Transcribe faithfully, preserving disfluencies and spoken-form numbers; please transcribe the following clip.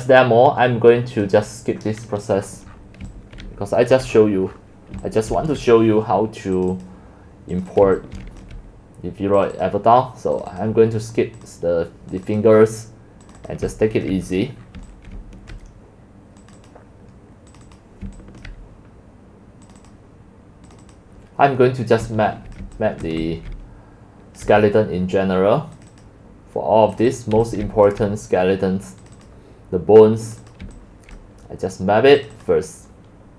demo, I'm going to just skip this process because I just show you. I just want to show you how to import the Vroid avatar. So I'm going to skip the, the fingers and just take it easy. I'm going to just map, map the skeleton in general. For all of these most important skeletons, the bones, I just map it first.